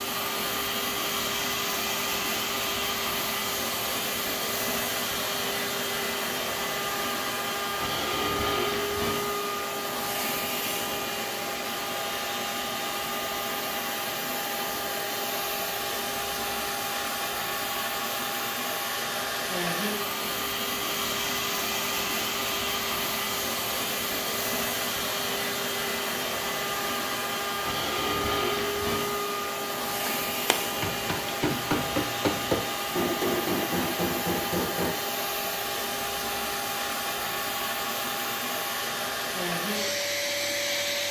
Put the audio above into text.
(no speech)